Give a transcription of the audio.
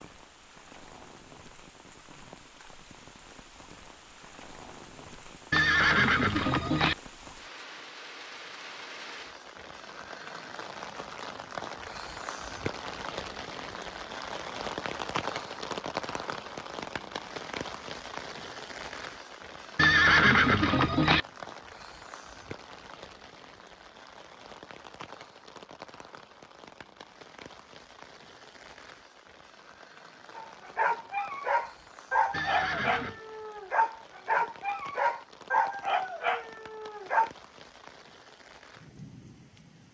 (no speech)